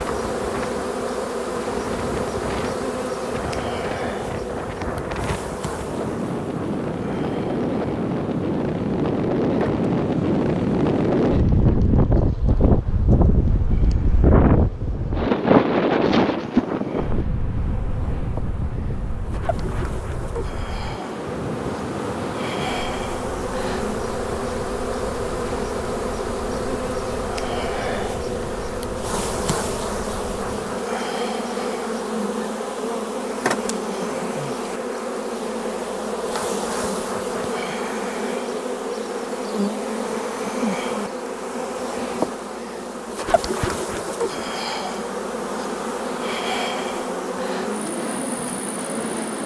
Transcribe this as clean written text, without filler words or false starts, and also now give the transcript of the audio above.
(no speech)